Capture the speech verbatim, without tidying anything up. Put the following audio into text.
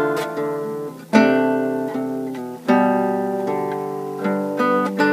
(no speech)